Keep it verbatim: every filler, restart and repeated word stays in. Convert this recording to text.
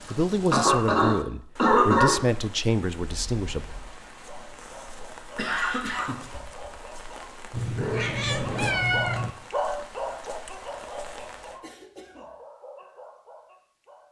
The building was a sort of ruin, where dismantled chambers were distinguishable.